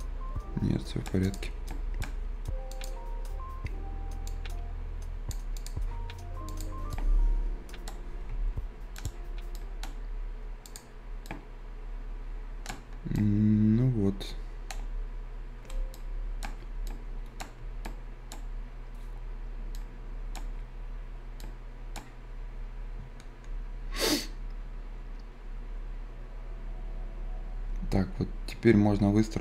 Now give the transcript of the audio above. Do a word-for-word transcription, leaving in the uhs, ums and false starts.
Нет, все в порядке. Ну вот. Так, вот теперь можно выстроить